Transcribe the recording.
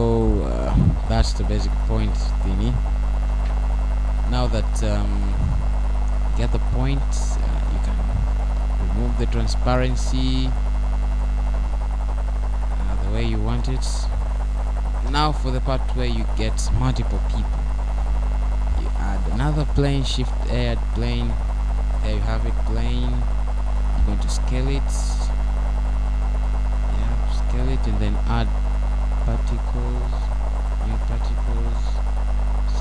that's the basic point thingy. Now that you get the point, you can remove the transparency the way you want it. Now for the part where you get multiple people, you add another plane, shift add plane. There you have it, plane. You're going to scale it. Yeah, scale it and then add particles, new particles.